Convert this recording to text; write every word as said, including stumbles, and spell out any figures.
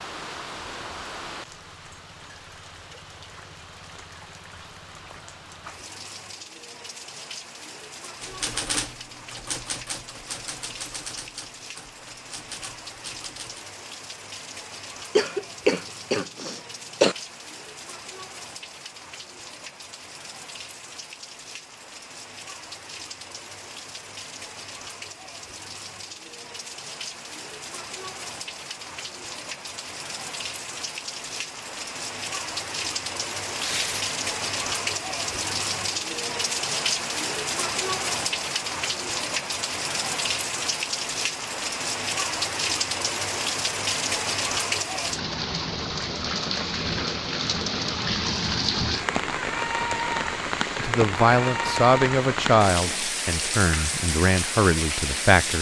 The violent sobbing of a child, and turned and ran hurriedly to the factory.